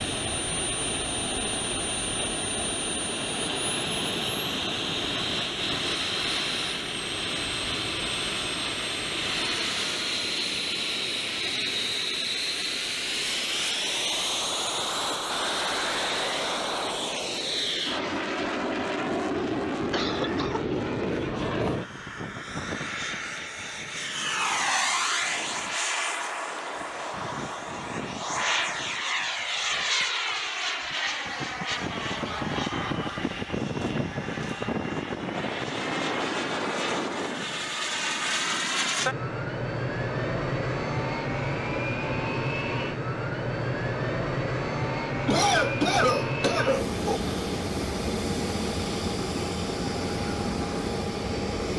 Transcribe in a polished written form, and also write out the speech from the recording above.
(no speech)